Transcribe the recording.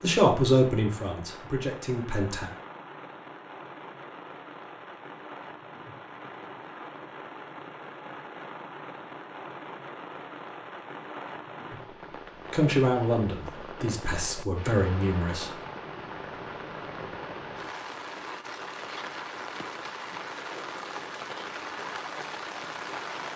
The shop was open in front, projecting Pentax. Country round London, these pests were very numerous.